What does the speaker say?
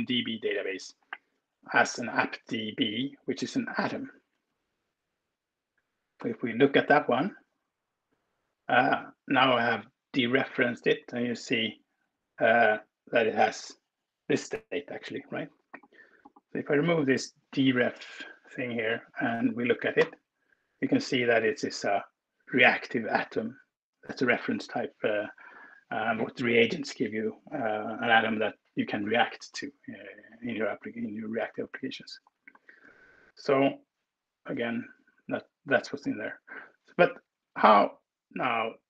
DB database as an AppDB, which is an atom. If we look at that one, now I have dereferenced it, and you see that it has this state actually, right? So if I remove this deref thing here and we look at it, you can see that it is a reactive atom. That's a reference type. What reagents give you an atom that you can react to in your reactive applications. So again, that's what's in there. But how now